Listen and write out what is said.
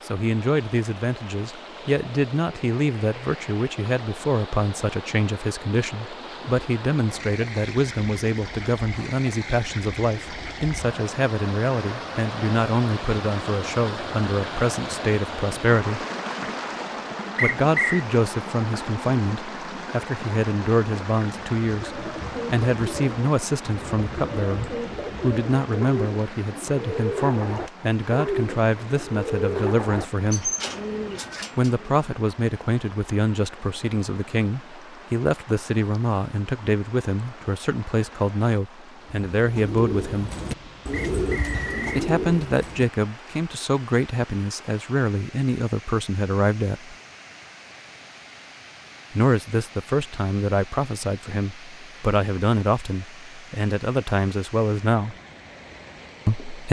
So he enjoyed these advantages, yet did not he leave that virtue which he had before upon such a change of his condition, but he demonstrated that wisdom was able to govern the uneasy passions of life, in such as have it in reality, and do not only put it on for a show, under a present state of prosperity. But God freed Joseph from his confinement, after he had endured his bonds 2 years, and had received no assistance from the cupbearer, who did not remember what he had said to him formerly, and God contrived this method of deliverance for him. When the prophet was made acquainted with the unjust proceedings of the king, he left the city Ramah and took David with him to a certain place called Naioth, and there he abode with him. It happened that Jacob came to so great happiness as rarely any other person had arrived at. Nor is this the first time that I prophesied for him, but I have done it often, and at other times as well as now.